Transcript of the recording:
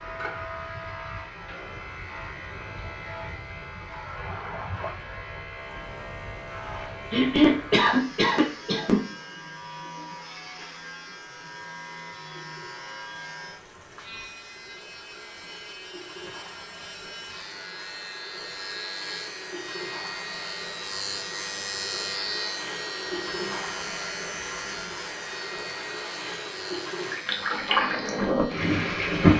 (no speech)